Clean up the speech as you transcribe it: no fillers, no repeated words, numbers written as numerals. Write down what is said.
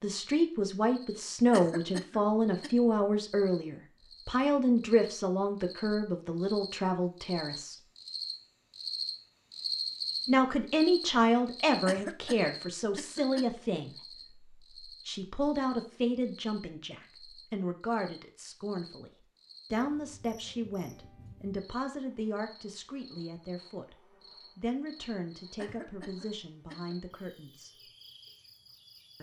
The street was white with snow which had fallen a few hours earlier, piled in drifts along the curb of the little traveled terrace. Now could any child ever have cared for so silly a thing? She pulled out a faded jumping jack and regarded it scornfully. Down the steps she went and deposited the ark discreetly at their foot, then returned to take up her position behind the curtains.